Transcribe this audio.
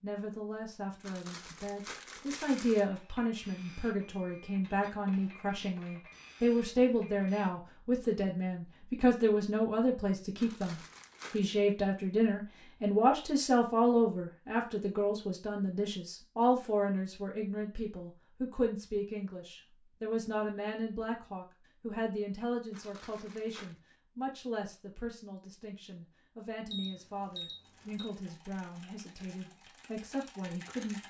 Nevertheless, after I went to bed, this idea of punishment and purgatory came back on me crushingly. They were stabled there now, with the dead man, because there was no other place to keep them. He shaved after dinner, and washed hisself all over after the girls was done the dishes. All foreigners were ignorant people who couldn't speak English. There was not a man in Black Hawk who had the intelligence or cultivation, much less the personal distinction, of Ántonia his father. He wrinkled his brow and hesitated. Except what he couldn't